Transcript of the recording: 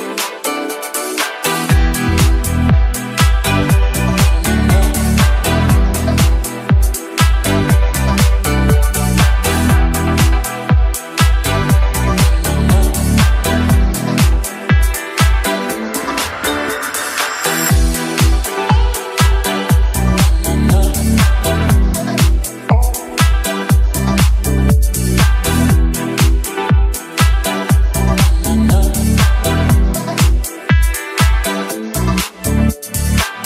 (no speech)